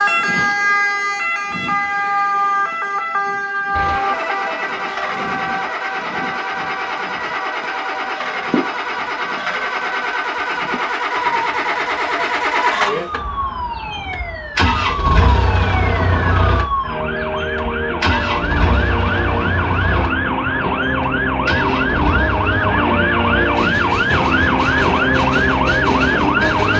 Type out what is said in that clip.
(no speech)